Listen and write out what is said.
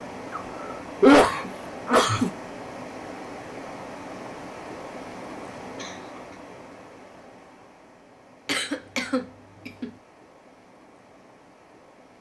(no speech)